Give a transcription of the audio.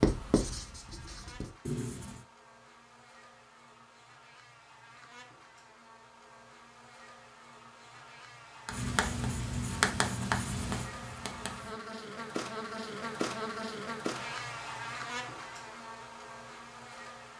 (no speech)